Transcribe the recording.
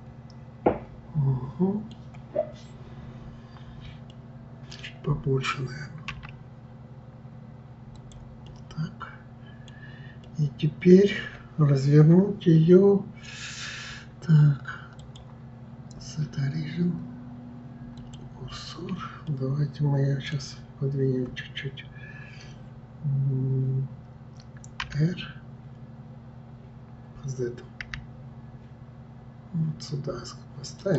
Угу. Чуть побольше, наверное. Так. И теперь развернуть ее. Так. Set origin. Курсор. Давайте мы ее сейчас подвинем чуть-чуть. R. Z. Вот сюда поставим.